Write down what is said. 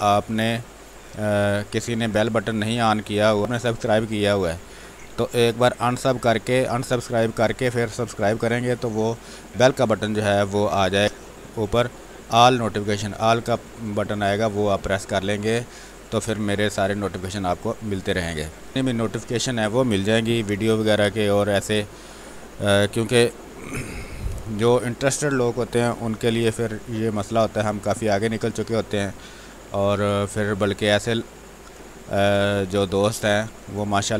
आपने किसी ने बेल बटन नहीं ऑन किया हुआ, आपने सब्सक्राइब किया हुआ है तो एक बार अनसब्सक्राइब करके फिर सब्सक्राइब करेंगे तो वो बेल का बटन जो है वो आ जाए ऊपर, ऑल नोटिफिकेशन ऑल का बटन आएगा, वो आप प्रेस कर लेंगे तो फिर मेरे सारे नोटिफिकेशन आपको मिलते रहेंगे। जितनी भी नोटिफिकेशन है वो मिल जाएंगी वीडियो वगैरह के और ऐसे, क्योंकि जो इंटरेस्टेड लोग होते हैं उनके लिए फिर ये मसला होता है, हम काफ़ी आगे निकल चुके होते हैं और फिर बल्कि ऐसे जो दोस्त हैं वो माशाल्लाह